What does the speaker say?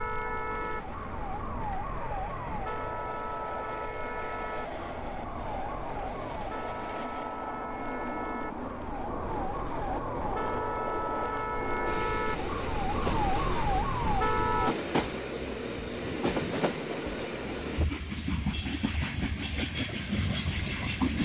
(no speech)